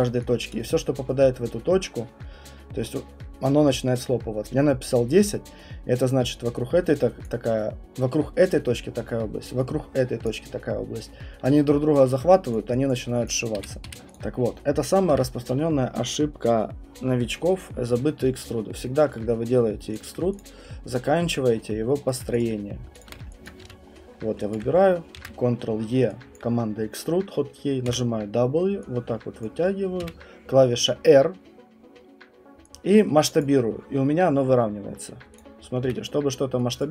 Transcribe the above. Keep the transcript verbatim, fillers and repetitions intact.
каждой точки. И все, что попадает в эту точку, то есть оно начинает слопываться. Я написал десять, это значит вокруг этой так, такая, вокруг этой точки такая область, вокруг этой точки такая область. Они друг друга захватывают, они начинают сшиваться. Так вот, это самая распространенная ошибка новичков, забытые экструды. Всегда, когда вы делаете экструд, заканчиваете его построение. Вот я выбираю, контрол-E, команда экструд, хоткей, нажимаю W, вот так вот вытягиваю, клавиша R и масштабирую. И у меня оно выравнивается. Смотрите, чтобы что-то масштабировать,